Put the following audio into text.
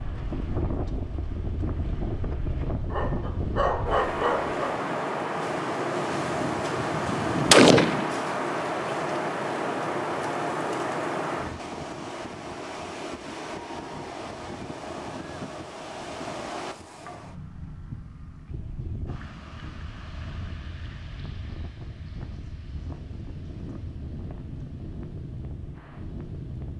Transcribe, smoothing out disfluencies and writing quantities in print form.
(no speech)